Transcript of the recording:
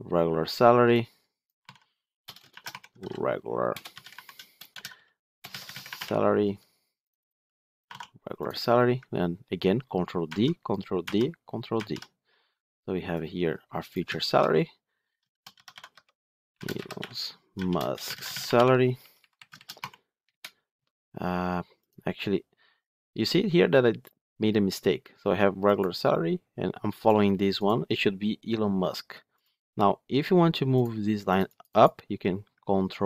regular salary, regular salary, and again Control D, Control D, Control D. So we have here our future salary, Elon Musk salary. Actually, you see here that I made a mistake. So I have regular salary and I'm following this one. It should be Elon Musk. Now, if you want to move this line up, you can Control